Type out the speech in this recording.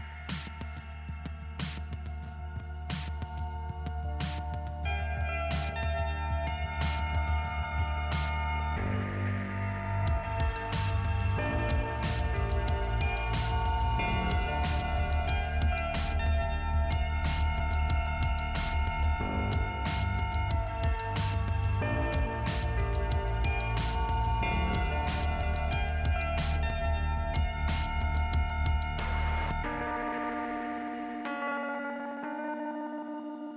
(no speech)